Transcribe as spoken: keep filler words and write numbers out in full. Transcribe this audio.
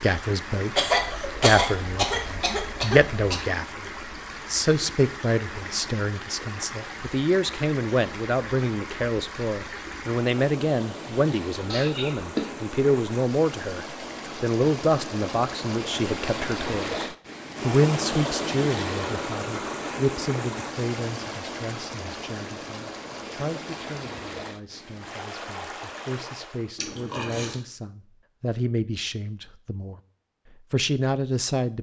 Gaffer's boat, Gaffer in Lupin, yet no Gaffer. So spake Riderhood, staring disconsolate. But the years came and went without bringing the careless four, and when they met again, Wendy was a married woman, and Peter was no more to her than a little dust in the box in which she had kept her toys. The wind sweeps cheerily over Father, whips him with the frayed ends of his dress and his jagged hair, chimes of eternity that lies stark on his back, and forces his face toward the rising sun, that he may be shamed the more. For she nodded aside to